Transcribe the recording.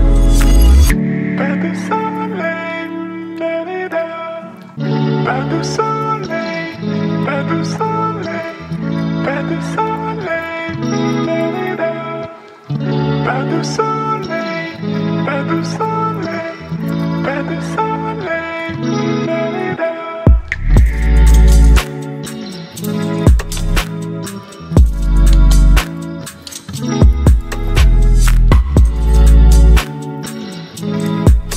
(no speech)